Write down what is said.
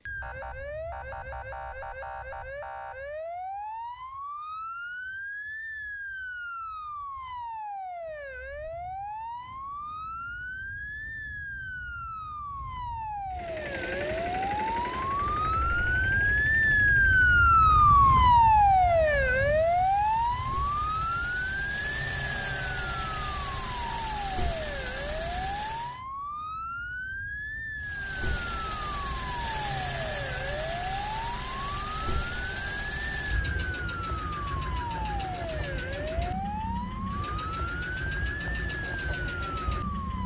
(no speech)